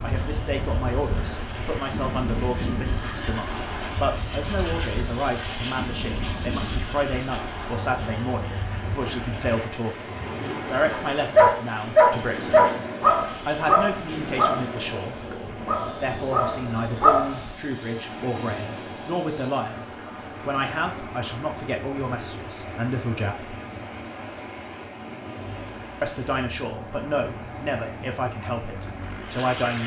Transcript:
I have this day got my orders to put myself under Lord-St. Vincent's command, but as no order is arrived to command the ship, it must be Friday night or Saturday morning before she can sail for Torquay. Direct my letters now to Brixham. I've had no communication with the shore, therefore have seen neither Bull, Troubridge or Graham, nor with the Lion. When I have, I shall not forget all your messages, and little Jack. Rest to dine ashore, but no, never, if I can help it, till I dine